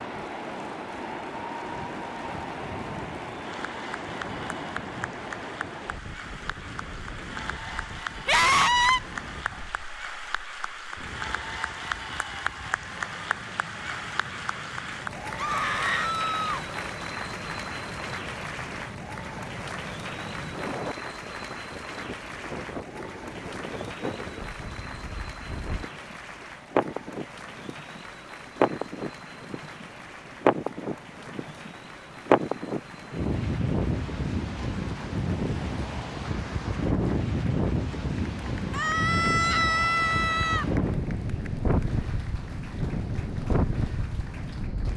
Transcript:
(no speech)